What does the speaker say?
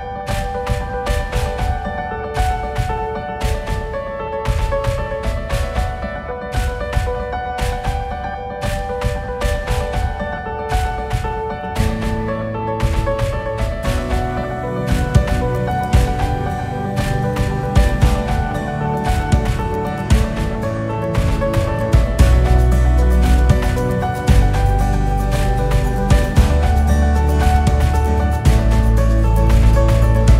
(no speech)